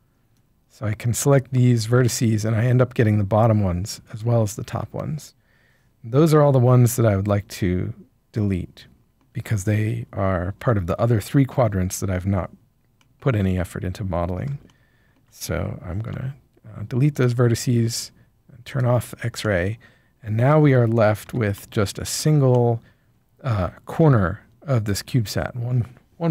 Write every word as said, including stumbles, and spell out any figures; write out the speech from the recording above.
So I can select these vertices and I end up getting the bottom ones as well as the top ones. Those are all the ones that I would like to delete because they are part of the other three quadrants that I've not put any effort into modeling. So I'm going to uh, delete those vertices, and turn off X-ray, and now we are left with just a single uh, corner of this CubeSat, one